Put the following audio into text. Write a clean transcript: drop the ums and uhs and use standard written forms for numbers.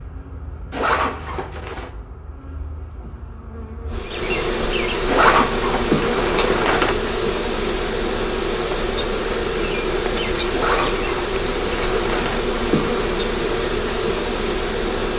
(no speech)